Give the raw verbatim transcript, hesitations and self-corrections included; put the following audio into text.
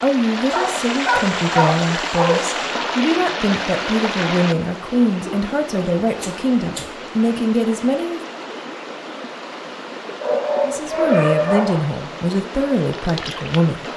Oh, you little silly country girl, laughed Boris. You do not think that beautiful women are queens and hearts are their rightful kingdom, and they can get as many... Missus Murray of Lindenholm was a thoroughly practical woman.